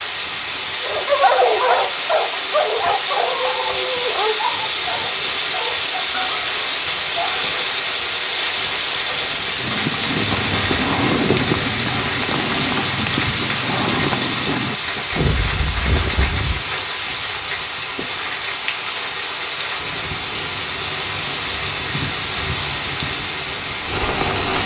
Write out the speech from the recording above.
(no speech)